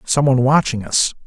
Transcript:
someone watching us.